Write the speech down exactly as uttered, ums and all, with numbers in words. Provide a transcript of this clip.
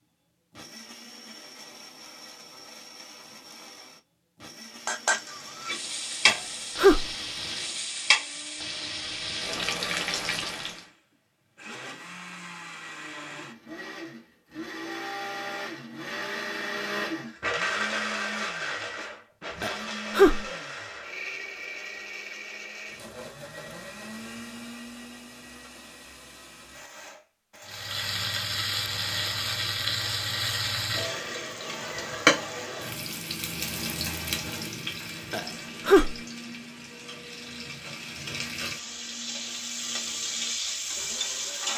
(no speech)